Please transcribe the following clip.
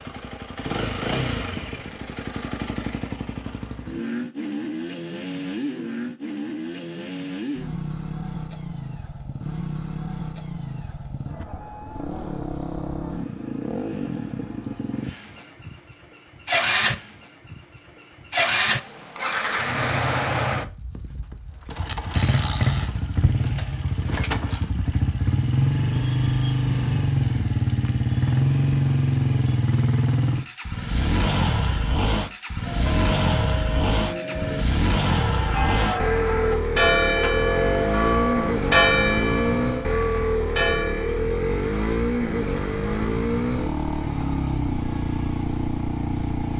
(no speech)